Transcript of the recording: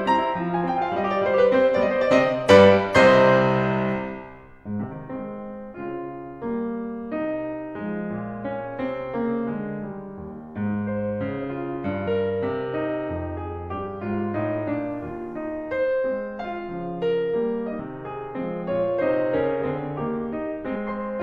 (no speech)